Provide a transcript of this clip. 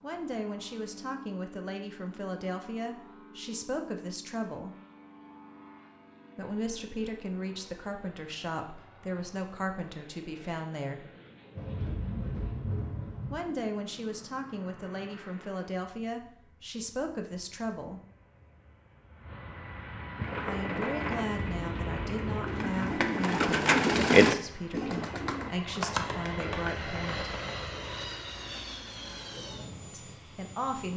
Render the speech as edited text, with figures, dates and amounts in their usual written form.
One day when she was talking with the lady from Philadelphia, she spoke of this trouble. But when Mr. Peterkin reached the carpenter's shop, there was no carpenter to be found there. One day when she was talking with the lady from Philadelphia, she spoke of this trouble. I am very glad now that I did not have anything, Mrs. Peterkin, anxious to find a bright point. And off